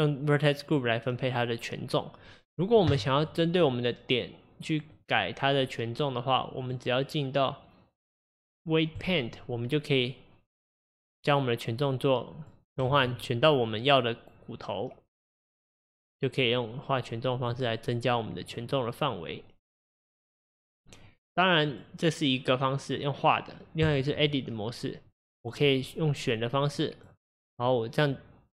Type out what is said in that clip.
用 vertex group 来分配它的权重。如果我们想要针对我们的点去改它的权重的话，我们只要进到 weight paint， 我们就可以将我们的权重做更换，选到我们要的骨头，就可以用画权重的方式来增加我们的权重的范围。当然，这是一个方式，用画的。另外一个是 edit 的模式，我可以用选的方式，然后我这样